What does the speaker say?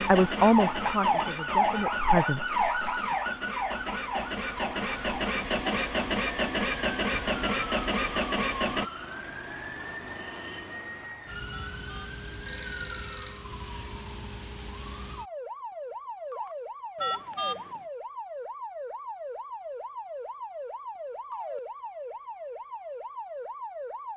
I was almost conscious of a definite presence.